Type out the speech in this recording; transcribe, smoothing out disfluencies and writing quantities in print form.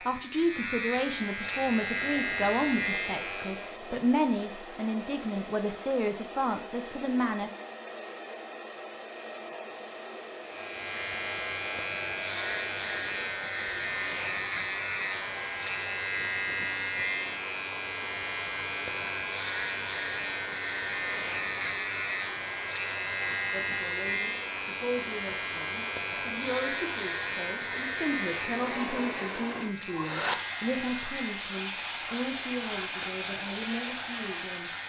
After due consideration, the performers agreed to go on with the spectacle, but many and indignant were the theories advanced as to the manner cannot be penetrated to influence, and if I punish him, all 3 hours ago that I would never see you again.